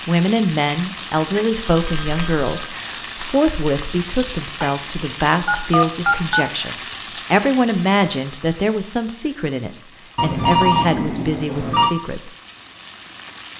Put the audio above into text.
Women and men, elderly folk and young girls, forthwith betook themselves to the vast fields of conjecture. Everyone imagined that there was some secret in it, and every head was busy with the secret.